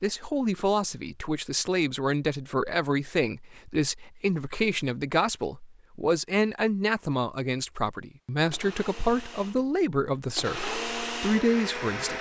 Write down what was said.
This holy philosophy, to which the slaves were indebted for everything, this invocation of the gospel, was an anathema against property. The master took a part of the labor of the serf, 3 days for instance.